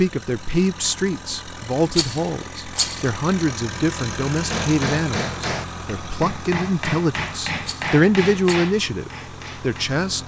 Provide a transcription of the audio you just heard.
speak of their paved streets, vaulted halls, their hundreds of different domesticated animals, their pluck and intelligence, their individual initiative, their chest,